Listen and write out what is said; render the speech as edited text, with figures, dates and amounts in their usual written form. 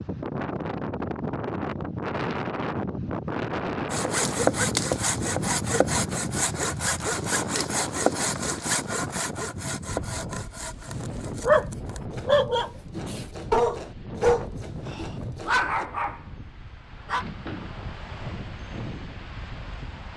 (no speech)